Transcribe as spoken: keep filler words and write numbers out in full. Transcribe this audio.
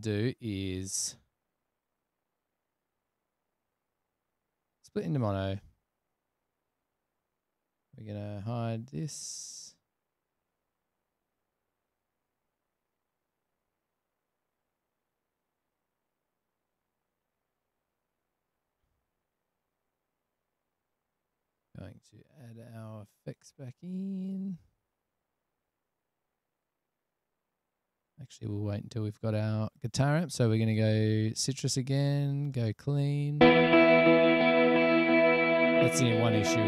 do is split into mono. We're going to hide this. Going to add our effects back in. Actually, we'll wait until we've got our guitar amp. So we're going to go Citrus again, go clean. That's the one issue.